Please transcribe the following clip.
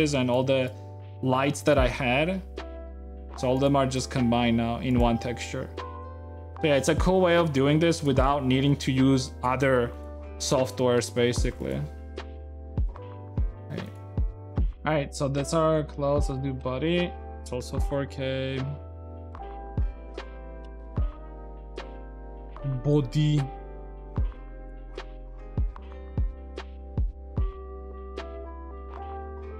and all the lights that I had. So all of them are just combined now in one texture. So yeah, it's a cool way of doing this without needing to use other softwares basically. All right, so that's our clothes. Let's do body. It's also 4K. Body.